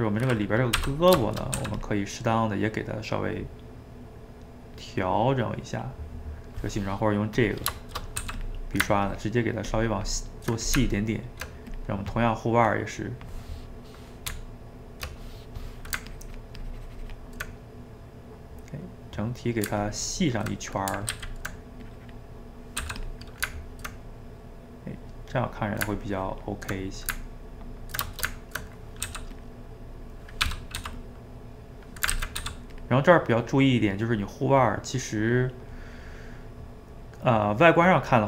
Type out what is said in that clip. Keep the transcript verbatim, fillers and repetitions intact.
我们这个里边这个胳膊呢，我们可以适当的也给它稍微调整一下这个形状，或者用这个笔刷呢，直接给它稍微往细做细一点点。那么同样护腕也是，整体给它细上一圈儿，这样看起来会比较 OK 一些。 然后这儿比较注意一点，就是你护腕其实，呃，外观上看的